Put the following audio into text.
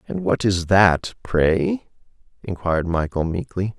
"And what is that, pray?" inquired Michael meekly.